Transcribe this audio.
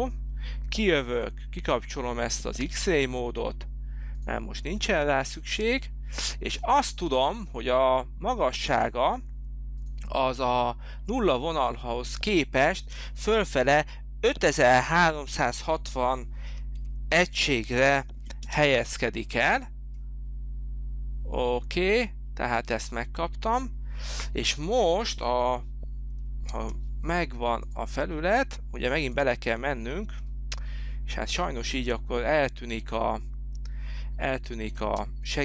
kijövök, kikapcsolom ezt az X-ray módot, mert most nincsen rá szükség, és azt tudom, hogy a magassága az a nulla vonalhoz képest fölfele 5360 egységre helyezkedik el. Oké, tehát ezt megkaptam, és most ha megvan a felület, ugye megint bele kell mennünk, és hát sajnos így akkor eltűnik a